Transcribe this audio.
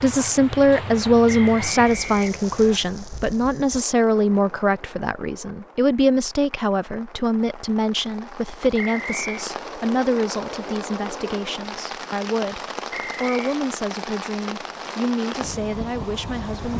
It is a simpler as well as a more satisfying conclusion, but not necessarily more correct for that reason. It would be a mistake, however, to omit to mention, with fitting emphasis, another result of these investigations. I would. Or a woman says of her dream, "You mean to say that I wish my husband